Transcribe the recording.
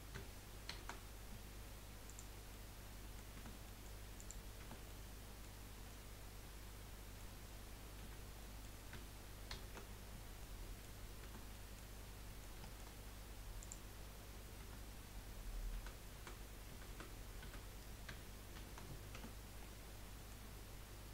(no speech)